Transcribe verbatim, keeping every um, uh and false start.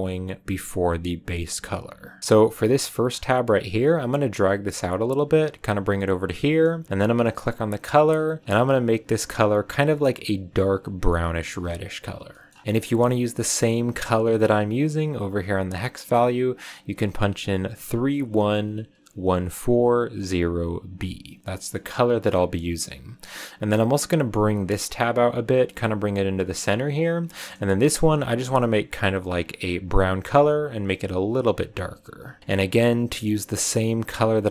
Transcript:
going before the base color. So for this first tab right here, I'm going to drag this out a little bit, kind of bring it over to here, and then I'm going to click on the color, and I'm going to make this color kind of like a dark brownish reddish color. And if you want to use the same color that I'm using over here on the hex value, you can punch in three one one four zero B. That's the color that I'll be using. And then I'm also going to bring this tab out a bit, kind of bring it into the center here. And then this one, I just want to make kind of like a brown color and make it a little bit darker. And again, to use the same color that